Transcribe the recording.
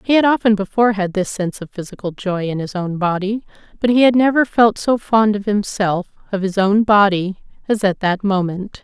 He had often before had this sense of physical joy in his own body, but he had never felt so fond of himself, of his own body, as at that moment.